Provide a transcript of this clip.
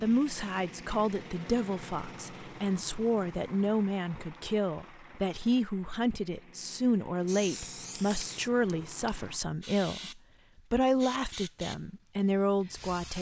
The Moosehides called it the devil fox, and swore that no man could kill, that he who hunted it soon or late must surely suffer some ill. But I laughed at them and their old squaw tales.